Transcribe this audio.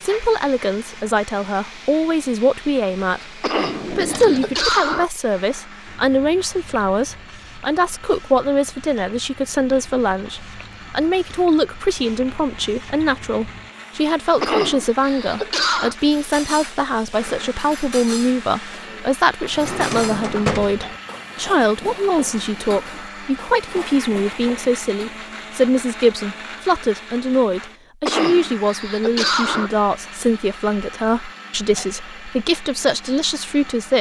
Simple elegance, as I tell her, always is what we aim at. But still, you could pick out the best service, and arrange some flowers, and ask cook what there is for dinner that she could send us for lunch, and make it all look pretty and impromptu and natural. She had felt conscious of anger at being sent out of the house by such a palpable manoeuvre as that which her stepmother had employed. "Child, what nonsense you talk! You quite confuse me with being so silly," said Mrs. Gibson, fluttered and annoyed, as she usually was with the Lilliputian darts Cynthia flung at her. "Prejudices, the gift of such delicious fruit as this,